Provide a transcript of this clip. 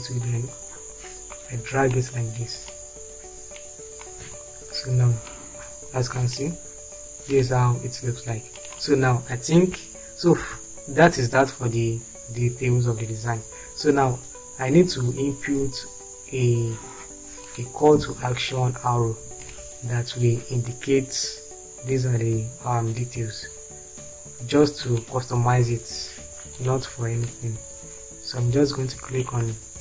So I drag it like this. So now, as you can see, this is how it looks like. So now I think that is that for the details of the design. So now I need to input a call to action arrow that will indicate these are the details, just to customize it, not for anything. So I'm just going to click on